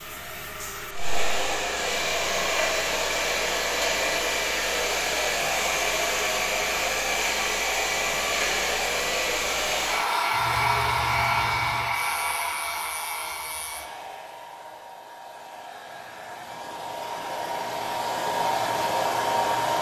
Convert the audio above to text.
(no speech)